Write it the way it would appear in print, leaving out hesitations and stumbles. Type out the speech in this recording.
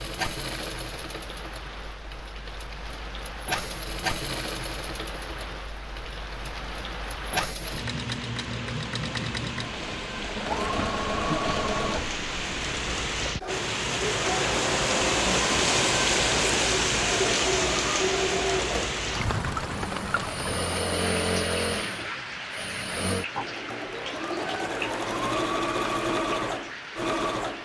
(no speech)